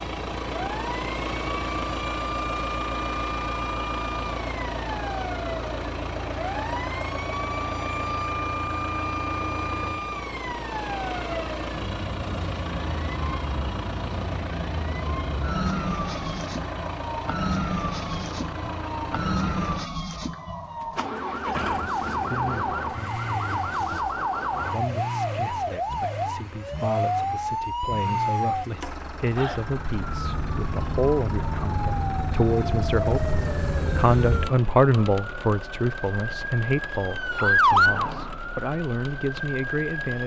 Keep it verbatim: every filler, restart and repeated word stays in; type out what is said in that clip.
Scarcely expect to see these varlets of the city playing so roughly. It is of a piece with the whole of your conduct towards Mister Hope, conduct unpardonable for its truthfulness, and hateful for its malice. What I learned gives me a great advantage